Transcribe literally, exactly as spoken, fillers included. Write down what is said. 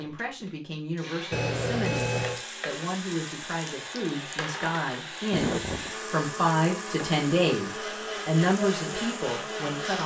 The impression became universally disseminated that one who was deprived of food must die in from five to ten days, and numbers of people, when cut